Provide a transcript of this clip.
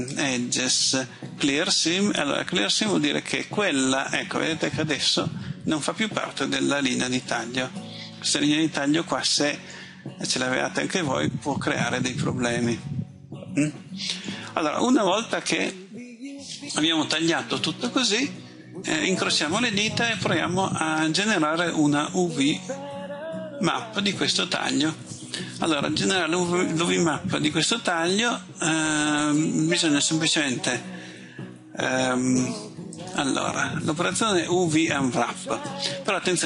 edges clear sim. Allora clear sim vuol dire che quella, ecco, vedete che adesso non fa più parte della linea di taglio. Questa linea di taglio qua, se ce l'avevate anche voi, può creare dei problemi. Allora, una volta che abbiamo tagliato tutto così, incrociamo le dita e proviamo a generare una UV map di questo taglio. Allora, generare l'UV map di questo taglio bisogna semplicemente allora, l'operazione UV unwrap, però attenzione,